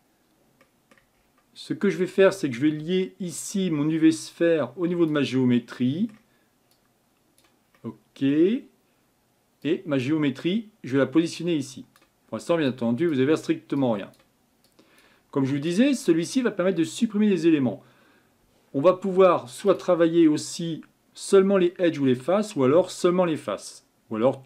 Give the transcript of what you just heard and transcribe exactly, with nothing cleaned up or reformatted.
Ce que je vais faire, c'est que je vais lier ici mon U V sphère au niveau de ma géométrie. OK. Et ma géométrie, je vais la positionner ici. Pour l'instant, bien entendu, vous n'avez strictement rien. Comme je vous disais, celui-ci va permettre de supprimer des éléments. On va pouvoir soit travailler aussi seulement les edges ou les faces, ou alors seulement les faces. Ou alors